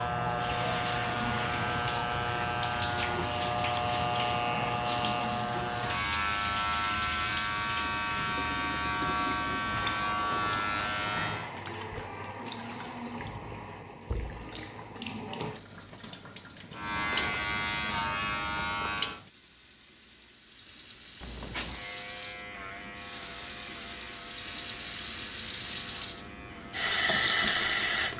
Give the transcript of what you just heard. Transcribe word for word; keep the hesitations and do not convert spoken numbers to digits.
(no speech)